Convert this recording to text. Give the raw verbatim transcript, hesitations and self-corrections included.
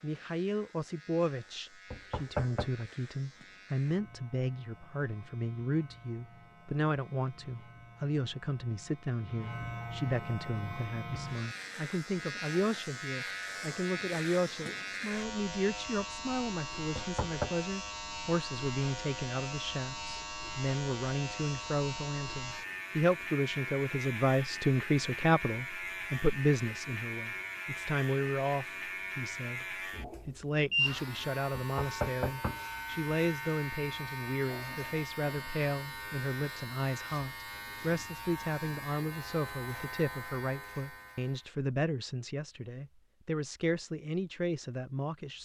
Mikhail Osipovich, she turned to Rakitin. I meant to beg your pardon for being rude to you, but now I don't want to. Alyosha, come to me, sit down here. She beckoned to him with a happy smile. I can think of Alyosha here. I can look at Alyosha. Smile at me, dear, cheer up, smile at my foolishness and my pleasure. Horses were being taken out of the shafts. Men were running to and fro with the lanterns. He helped Grushenka with his advice to increase her capital and put business in her way. It's time we were off, he said. It's late, we should be shut out of the monastery. She lay as though impatient and weary, her face rather pale, and her lips and eyes hot, restlessly tapping the arm of the sofa with the tip of her right foot. Changed for the better since yesterday. There was scarcely any trace of that mawkish